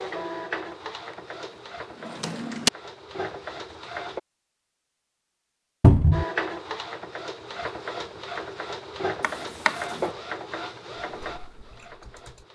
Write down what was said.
(no speech)